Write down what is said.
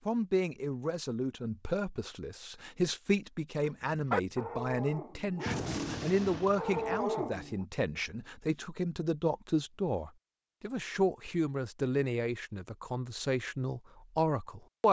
From being irresolute and purposeless, his feet became animated by an intention, and in the working out of that intention they took him to the doctor's door. Give a short humorous delineation of a conversational oracle.